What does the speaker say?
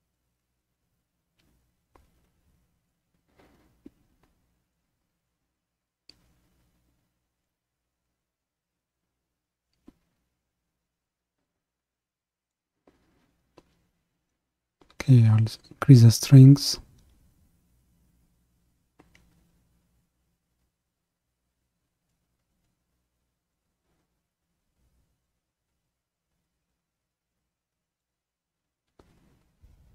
Okay, I'll increase the strings.